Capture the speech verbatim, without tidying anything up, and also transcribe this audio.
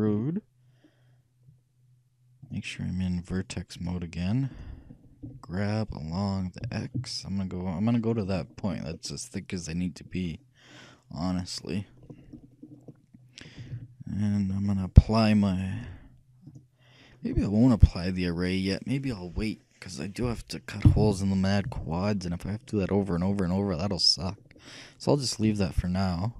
road. Make sure I'm in vertex mode again. Grab along the X. I'm gonna go I'm gonna go to that point. That's as thick as I need to be, honestly. And I'm gonna apply my maybe I won't apply the array yet. Maybe I'll wait, because I do have to cut holes in the mad quads, and if I have to do that over and over and over, that'll suck. So I'll just leave that for now.